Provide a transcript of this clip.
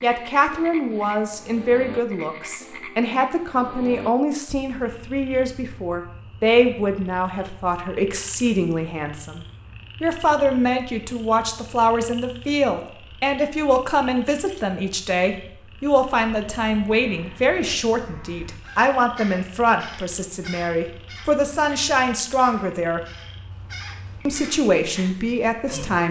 Yet Catherine was in very good looks, and had the company only seen her 3 years before, they would now have thought her exceedingly handsome. "Your father meant you to watch the flowers in the field, and if you will come and visit them each day, you will find the time waiting very short indeed." "I want them in front," persisted Mary, "for the sun shines stronger there." The same situation being at this time